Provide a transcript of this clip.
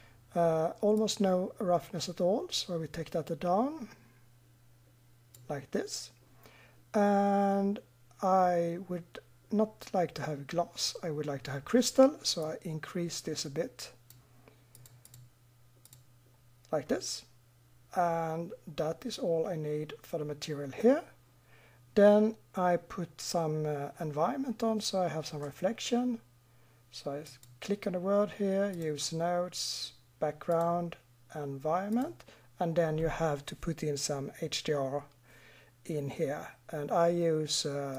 Almost no roughness at all, so we take that down like this. And I would not like to have glass, I would like to have crystal, so I increase this a bit like this. And that is all I need for the material here. Then I put some environment on, so I have some reflection. So I click on the word here, use nodes, background, environment, and then you have to put in some HDR in here. And I use